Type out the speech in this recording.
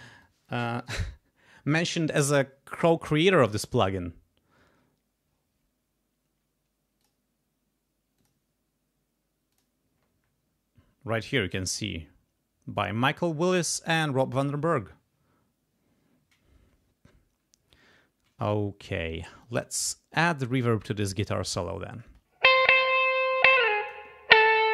mentioned as a co-creator of this plugin. Right here you can see, by Michael Willis and Rob Vandenberg. Okay, let's add the reverb to this guitar solo then.